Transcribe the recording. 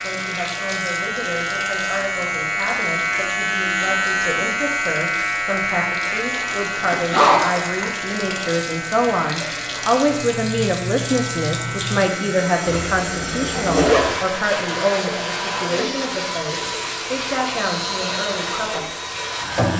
When you have friends or visitors, you'll place articles in cabinets that should be exactly to interest her, from tapestry, wood carving, ivory, miniatures, and so on, always with a mien of listlessness which might either have been constitutional or partly owing to the situation of the place. They sat down to an early supper.